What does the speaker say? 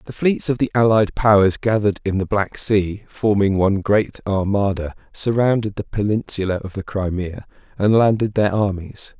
The fleets of the Allied powers gathered in the Black Sea, forming one great armada, surrounded the peninsula of the Crimea and landed their armies.